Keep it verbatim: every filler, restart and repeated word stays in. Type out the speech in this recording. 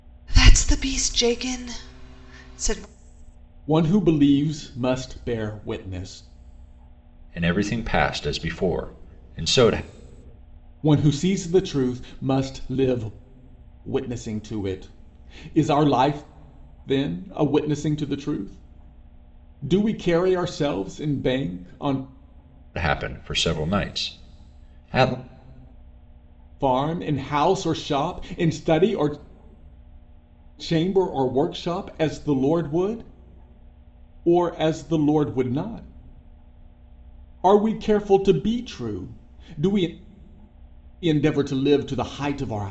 That's the beast, Jachin, said one who believes must bear witness. And everything passed as before, and so it one who sees the truth must live witnessing to it. Is our life, then, a witnessing to the truth? Do we carry ourselves in vain on happened for several nights? At farm, in house or shop, in study or chamber or workshop, as the Lord would, or as the Lord would not? Are we careful to be true? Do we endeavor to live to the height of our